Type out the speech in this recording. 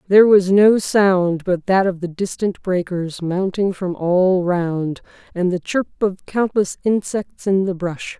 There was no sound but that of the distant breakers mounting from all round, and the chirp of countless insects in the brush.